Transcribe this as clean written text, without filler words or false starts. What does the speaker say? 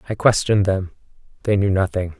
I questioned them. They knew nothing.